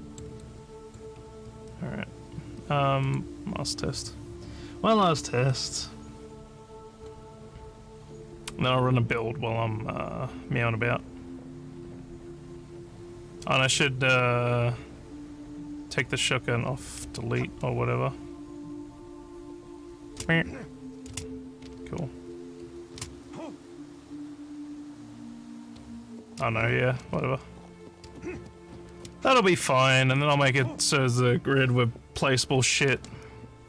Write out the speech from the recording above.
Alright. Last test. One last test. And then I'll run a build while I'm meowing about. Oh, and I should take the shotgun off delete or whatever. Cool. Oh no, yeah, whatever. That'll be fine, and then I'll make it so the grid with placeable shit